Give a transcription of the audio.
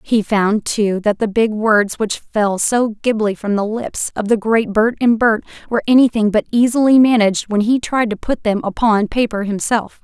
He found, too, that the big words which fell so glibly from the lips of the great Bert and Bert were anything but easily managed when he tried to put them upon paper himself.